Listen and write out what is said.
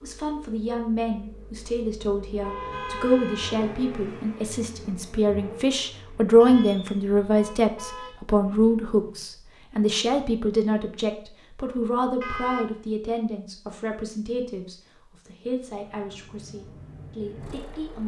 It was fun for the young men, whose tale is told here, to go with the shell people and assist in spearing fish or drawing them from the river's depths upon rude hooks. And the shell people did not object, but were rather proud of the attendance of representatives of the hillside aristocracy.